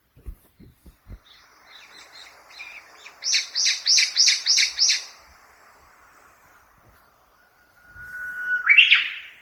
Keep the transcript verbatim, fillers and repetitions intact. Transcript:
(no speech)